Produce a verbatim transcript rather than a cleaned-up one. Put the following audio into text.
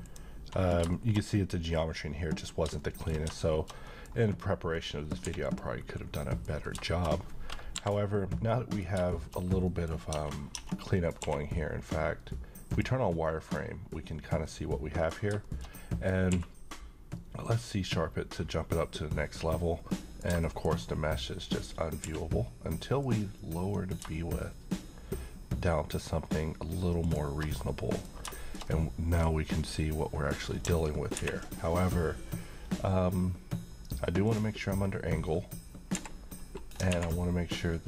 Um, you can see that the geometry in here just wasn't the cleanest, so in preparation of this video I probably could have done a better job. However, now that we have a little bit of um, cleanup going here, in fact, if we turn on wireframe, we can kind of see what we have here. And let's C-sharp it to jump it up to the next level. And of course the mesh is just unviewable until we lower the B-width down to something a little more reasonable. And now we can see what we're actually dealing with here. However, um, I do want to make sure I'm under angle, and I want to make sure